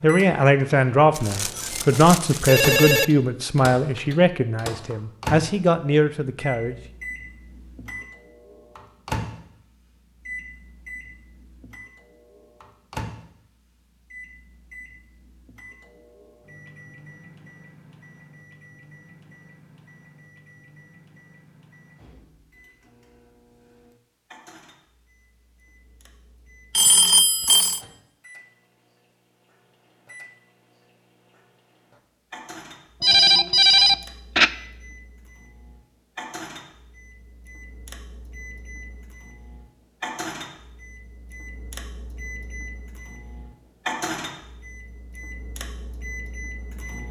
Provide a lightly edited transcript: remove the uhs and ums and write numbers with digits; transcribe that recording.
Maria Alexandrovna could not suppress a good-humoured smile as she recognized him. As he got nearer to the carriage,